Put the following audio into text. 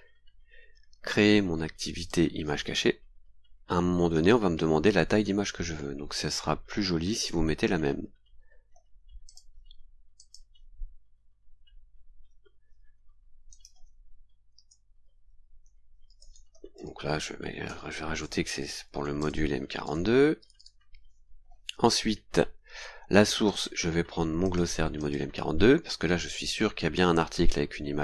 créer mon activité image cachée. À un moment donné, on va me demander la taille d'image que je veux, donc ça sera plus joli si vous mettez la même. Donc là, je vais rajouter que c'est pour le module M42. Ensuite, la source, je vais prendre mon glossaire du module M42, parce que là, je suis sûr qu'il y a bien un article avec une